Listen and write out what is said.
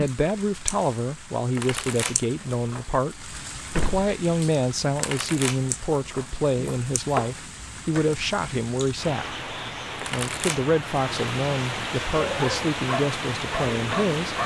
Had Bad Rufe Tolliver, while he whispered at the gate, known the part, the quiet young man silently seated in the porch would play in his life, he would have shot him where he sat. And could the Red Fox have known the part his sleeping guest was to play in his,